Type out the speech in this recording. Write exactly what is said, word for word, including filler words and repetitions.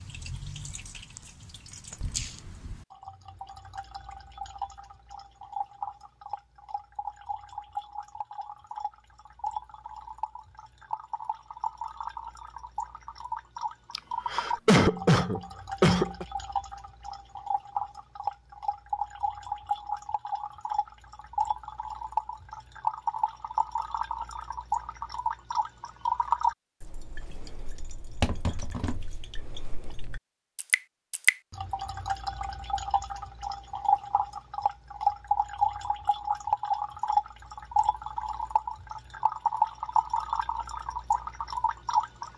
(no speech)